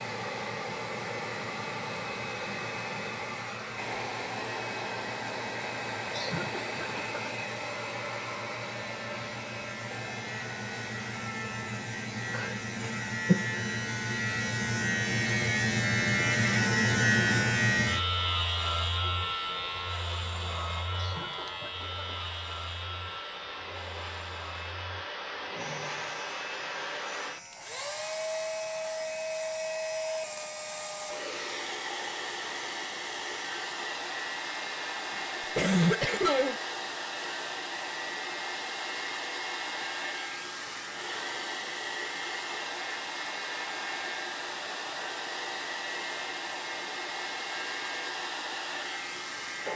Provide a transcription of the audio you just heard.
(no speech)